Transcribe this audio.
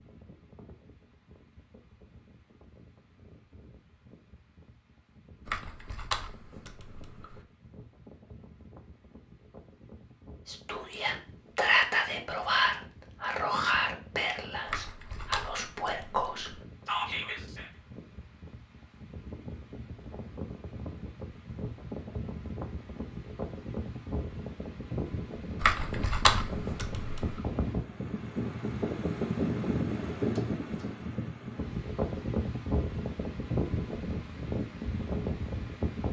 Estudia, trata de probar, arrojar perlas a los puercos. Okay, wait a sec.